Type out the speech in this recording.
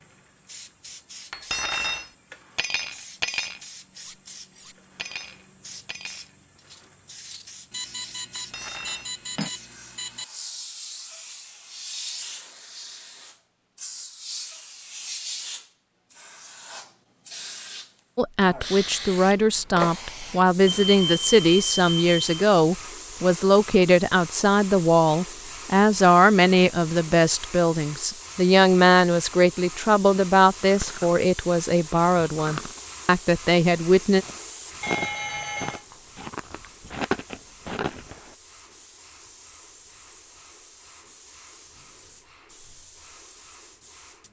At which the writer stopped while visiting the city some years ago was located outside the wall, as are many of the best buildings. The young man was greatly troubled about this, for it was a borrowed one. The fact that they had witnessed